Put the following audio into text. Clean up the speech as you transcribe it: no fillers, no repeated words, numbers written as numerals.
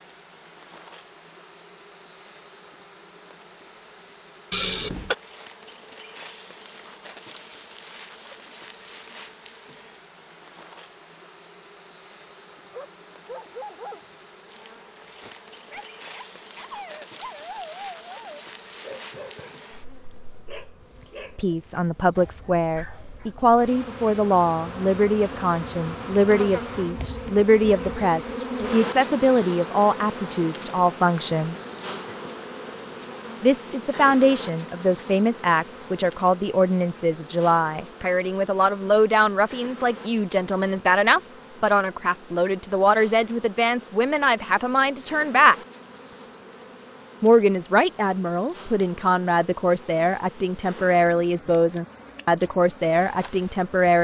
Peace on the public square, equality before the law, liberty of conscience, liberty of speech, liberty of the press, the accessibility of all aptitudes to all functions. This is the foundation of those famous acts which are called the Ordinances of July. Pirating with a lot of low-down ruffians like you, gentlemen, is bad enough, but on a craft loaded to the water's edge with advanced women, I've half a mind to turn back. Morgan is right, Admiral, put in Conrad the Corsair, acting temporarily as bosun.